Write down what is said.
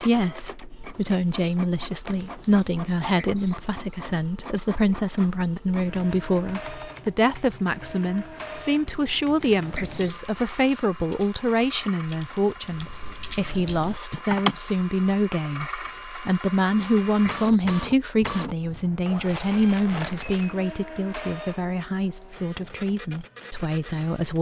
"Yes," returned Jane maliciously, nodding her head in emphatic assent as the princess and Brandon rode on before her. The death of Maximin seemed to assure the empresses of a favourable alteration in their fortune. If he lost, there would soon be no gain, and the man who won from him too frequently was in danger at any moment of being grated guilty of the very highest sort of treason. Sway, though, as